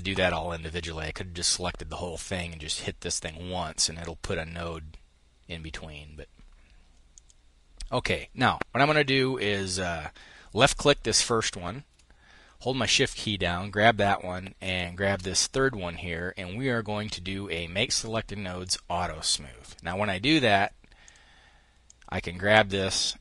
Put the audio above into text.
do that all individually. I could have just selected the whole thing and just hit this thing once and it'll put a node in between. But okay, now what I'm going to do is left click this first one, hold my shift key down, grab that one, and grab this third one here, and we are going to do a make selected nodes auto smooth. Now when I do that, I can grab this